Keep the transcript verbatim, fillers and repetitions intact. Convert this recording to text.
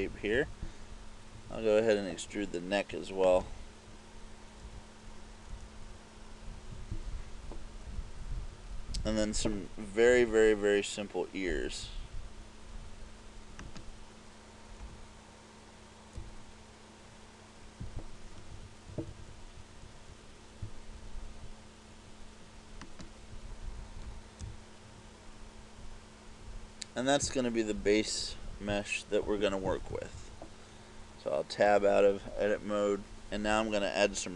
Here, I'll go ahead and extrude the neck as well. And then some very, very, very simple ears. And that's going to be the base mesh that we're going to work with. So I'll tab out of edit mode, and now I'm going to add some